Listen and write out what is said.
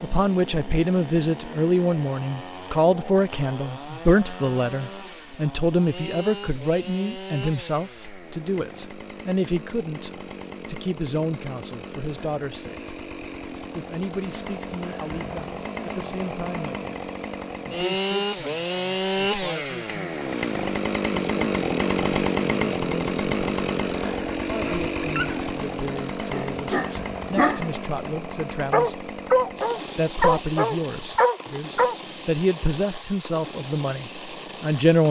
upon which I paid him a visit early one morning, called for a candle, burnt the letter, and told him if he ever could write me and himself, to do it, and if he couldn't, to keep his own counsel for his daughter's sake. If anybody speaks to me, I'll leave them. At the same time, Next to Miss Trotwood, said Travis, that property of yours, that he had possessed himself of the money. On general